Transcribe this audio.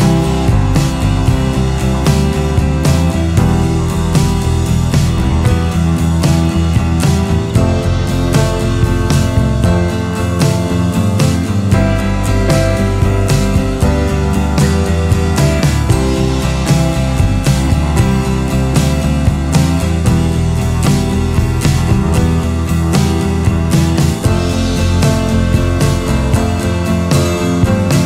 (no speech)